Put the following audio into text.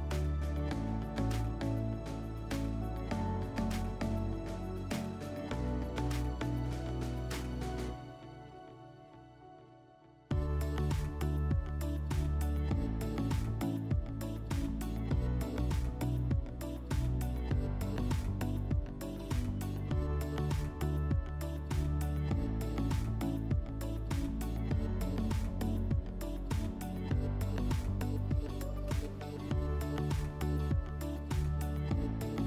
(no speech)